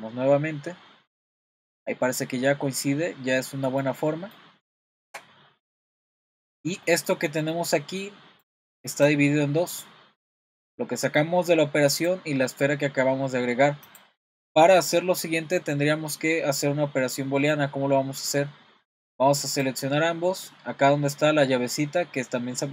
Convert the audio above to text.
nuevamente. Ahí parece que ya coincide, ya es una buena forma. Y esto que tenemos aquí está dividido en dos. Lo que sacamos de la operación y la esfera que acabamos de agregar. Para hacer lo siguiente tendríamos que hacer una operación booleana. ¿Cómo lo vamos a hacer? Vamos a seleccionar ambos. Acá donde está la llavecita que también se